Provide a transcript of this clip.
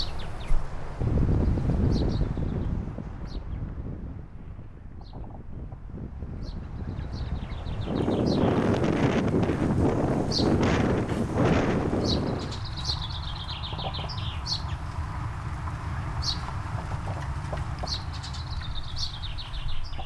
(no speech)